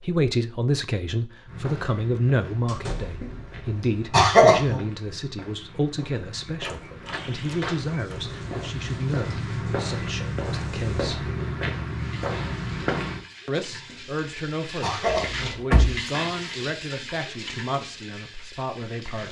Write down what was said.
He waited on this occasion for the coming of no market day. Indeed, the journey into the city was altogether special, and he was desirous that she should know such was the case. Chris urged her no further, when she was gone, erected a statue to Modesty on the spot where they parted.